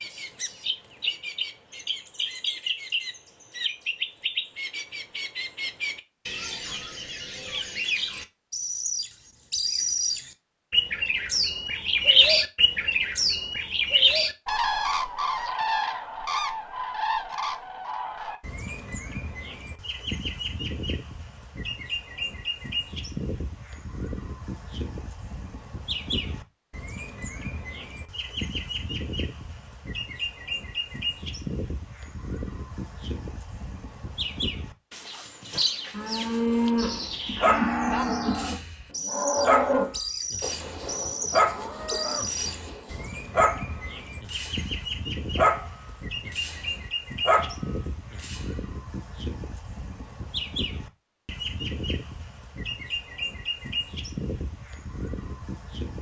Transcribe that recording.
(no speech)